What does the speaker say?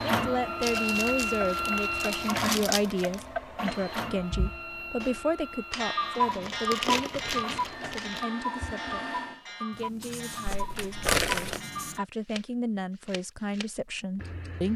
Let there be no reserve in the expression of your ideas, interrupted Genji. But before they could talk further, the return of the priest put an end to the subject, and Genji retired to his quarters, after thanking the nun for his kind reception.